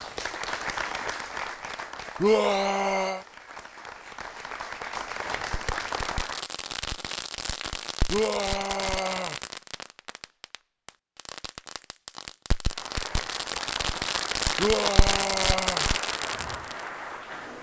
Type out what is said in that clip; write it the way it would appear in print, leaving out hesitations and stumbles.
(no speech)